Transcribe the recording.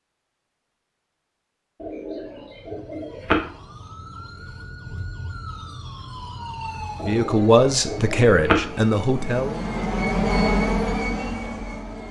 The vehicle was the carriage, and the hotel...